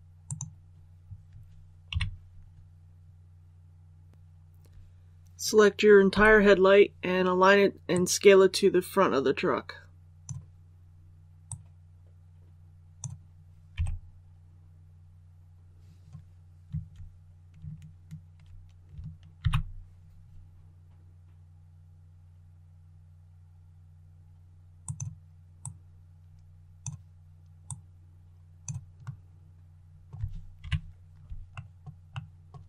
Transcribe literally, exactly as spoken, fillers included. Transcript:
Select your entire headlight and align it and scale it to the front of the truck.